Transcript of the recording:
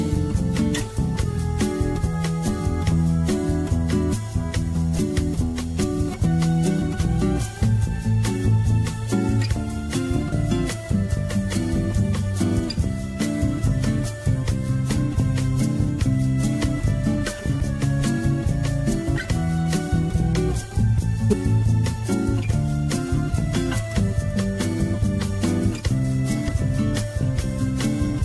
(no speech)